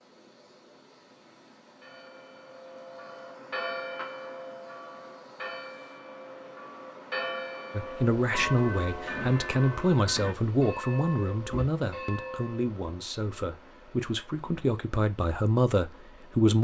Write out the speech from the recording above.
in a rational way and can employ myself and walk from one room to another, and only one sofa, which was frequently occupied by her mother, who was